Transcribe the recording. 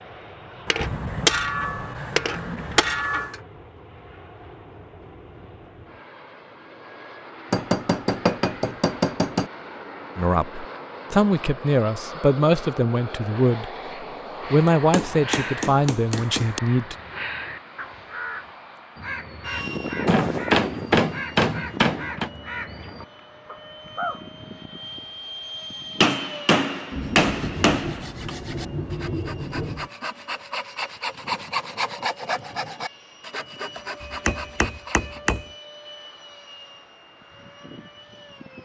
Up. Some we kept near us, but most of them went to the wood, where my wife said she could find them when she had need.